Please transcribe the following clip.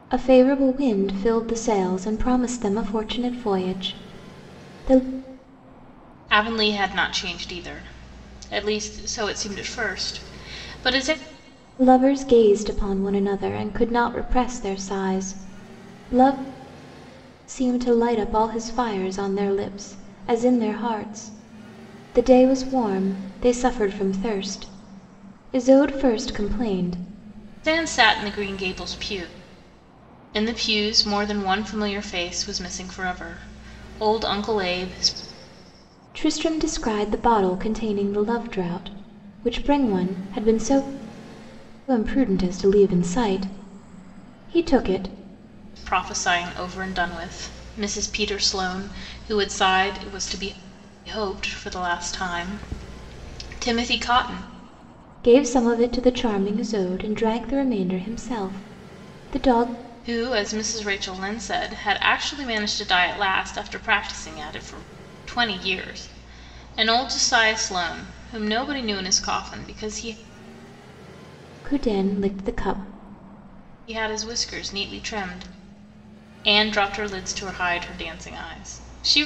A favorable wind filled the sails and promised them a fortunate voyage. Avonlea had not changed either. At least, so it seemed at first. But as if lovers gazed upon one another and could not repress their sighs. Love seemed to light up all his fires on their lips, as in their hearts. The day was warm. They suffered from thirst. Isolde first complained. Stan sat in the Green Gables pew. In the pews, more than one familiar face was missing forever. Old Uncle Abe. Tristram described the bottle containing the love draught, which Brengwain had been so imprudent as to leave in sight. He took it. Prophesying over and done with. Mrs. Peter Sloane, who had sighed it was to be hoped for the last time. Timothy Cotton gave some of it to the charming Isolde and drank the remainder himself. The dog, who, as Mrs. Rachel Lynde said, had actually managed to die at last after practicing at it for 20 years. And old Josiah Sloane, whom nobody knew in his coffin because he... Coudin licked the cup. He had his whiskers neatly trimmed. Anne dropped her lids to hide her dancing eyes.